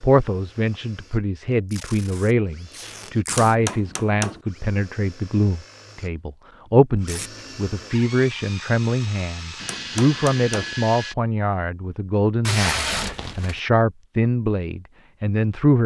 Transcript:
Porthos ventured to put his head between the railings to try if his glance could penetrate the gloom. Table, opened it with a feverish and trembling hand, drew from it a small poignard with a golden handle and a sharp, thin blade, and then threw